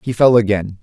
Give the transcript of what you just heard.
He fell again.